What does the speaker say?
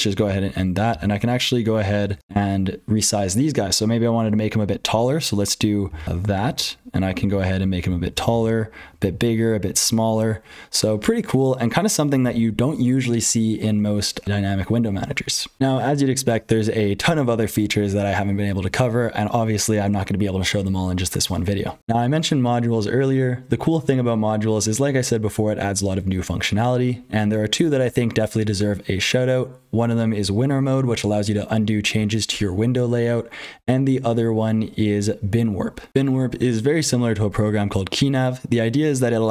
just go ahead and end that. And I can actually go ahead and resize these guys. So maybe I wanted to make them a bit taller. So let's do that. And I can go ahead and make them a bit taller, a bit bigger, a bit smaller. So pretty cool, and kind of something that you don't usually see in most dynamic window managers. Now, as you'd expect, there's a ton of other features that I haven't been able to cover, and obviously I'm not going to be able to show them all in just this one video. Now, I mentioned modules earlier. The cool thing about modules is, like I said before, it adds a lot of new functionality, and there are two that I think definitely deserve a shout out. One of them is winner mode, which allows you to undo changes to your window layout, and the other one is bin warp. Bin warp is very similar to a program called KeyNav. The idea is that it